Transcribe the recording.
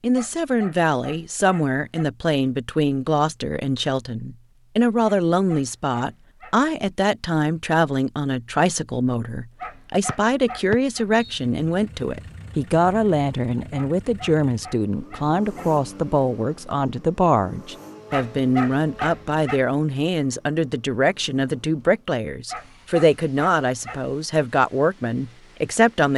In the Severn Valley, somewhere in the plain between Gloucester and Shelton, in a rather lonely spot, I at that time traveling on a tricycle motor, I spied a curious erection and went to it. He got a lantern and with a German student climbed across the bulwarks onto the barge. Have been run up by their own hands under the direction of the two bricklayers, for they could not, I suppose, have got workmen, except on